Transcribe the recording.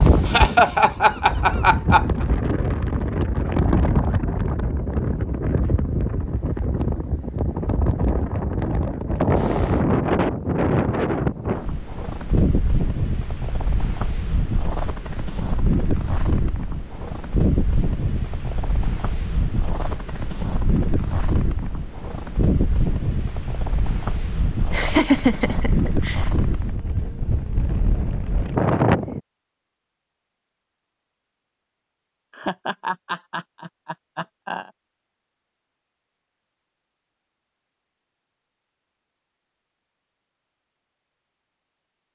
(no speech)